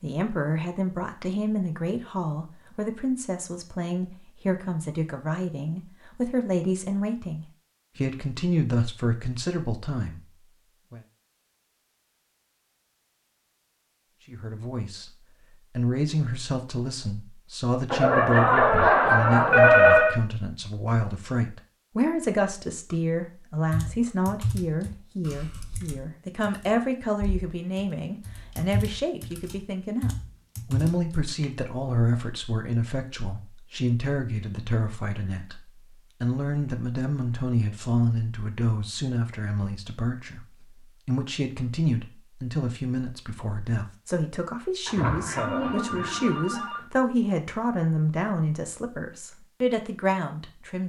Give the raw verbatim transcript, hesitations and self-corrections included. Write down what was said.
The emperor had them brought to him in the great hall, where the princess was playing "Here Comes the Duke a-Riding" with her ladies in waiting. He had continued thus for a considerable time, when she heard a voice, and raising herself to listen, saw the chamber door open, and Annette enter with a countenance of wild affright. "Where is Augustus, dear? Alas, he's not here, here, here. They come every colour you could be naming, and every shape you could be thinking up." When Emily perceived that all her efforts were ineffectual, she interrogated the terrified Annette, and learned that Madame Montoni had fallen into a doze soon after Emily's departure, in which she had continued until a few minutes before her death. So he took off his shoes, which were shoes, though he had trodden them down into slippers, stood at the ground, trimmed